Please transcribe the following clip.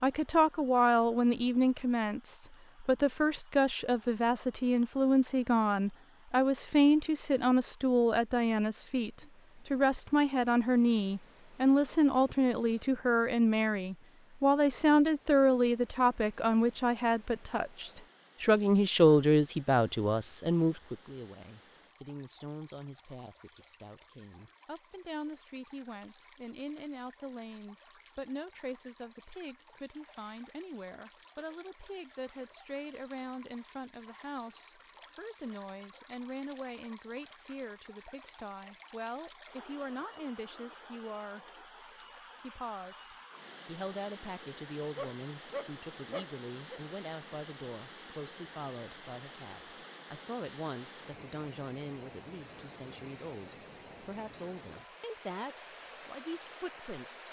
I could talk awhile when the evening commenced, but the first gush of vivacity and fluency gone, I was fain to sit on a stool at Diana's feet, to rest my head on her knee, and listen alternately to her and Mary, while they sounded thoroughly the topic on which I had but touched. Shrugging his shoulders, he bowed to us and moved quickly away, hitting the stones on his path with his stout cane. Up and down the street he went, and in and out the lanes, but no traces of the pig could he find anywhere. But a little pig that had strayed around in front of the house heard the noise and ran away in great fear to the pigsty. Well, if you are not ambitious, you are... He paused. He held out a packet to the old woman, who took it eagerly and went out by the door, closely followed by her cat. I saw at once that the Donjon Inn was at least 2 centuries old, perhaps older. "Ain't that? Why, these footprints